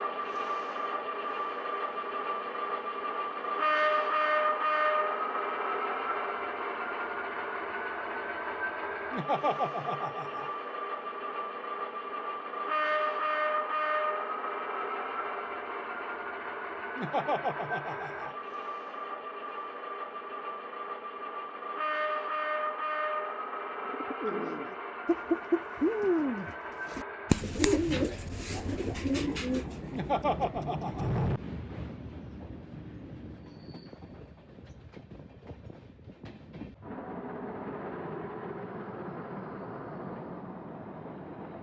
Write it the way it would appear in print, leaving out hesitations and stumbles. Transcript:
(no speech)